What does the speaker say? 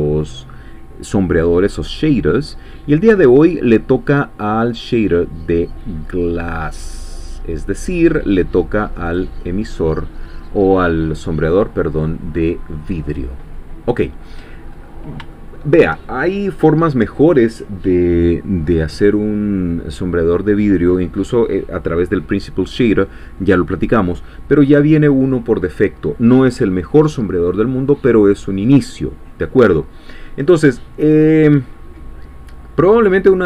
los sombreadores o shaders, y el día de hoy le toca al shader de glass, es decir, le toca al emisor o al sombreador, perdón, de vidrio. Ok, vea, hay formas mejores de hacer un sombreador de vidrio, incluso a través del Principled Shader, ya lo platicamos, pero ya viene uno por defecto. No es el mejor sombreador del mundo, pero es un inicio, ¿de acuerdo? Entonces, probablemente una